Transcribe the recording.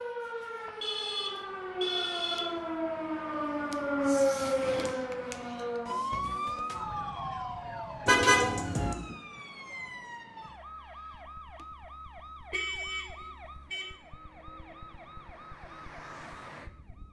(no speech)